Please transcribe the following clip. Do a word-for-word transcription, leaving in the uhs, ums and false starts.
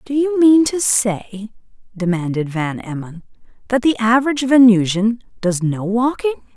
"Do you mean to say," demanded Van Emmon, "that the average Venusian does no walking?"